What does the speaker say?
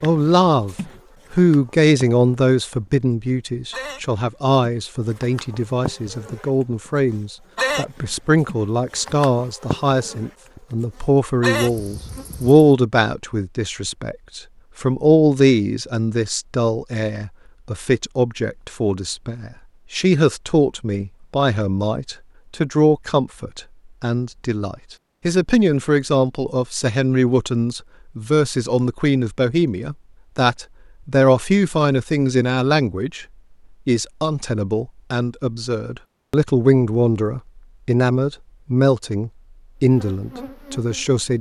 O love, who, gazing on those forbidden beauties, shall have eyes for the dainty devices of the golden frames that besprinkled like stars the hyacinth and the porphyry walls, walled about with disrespect. From all these and this dull air, a fit object for despair, she hath taught me, by her might, to draw comfort and delight. His opinion, for example, of Sir Henry Wotton's Verses on the Queen of Bohemia, that there are few finer things in our language, is untenable and absurd. Little winged wanderer, enamoured, melting, indolent, to the Chaussée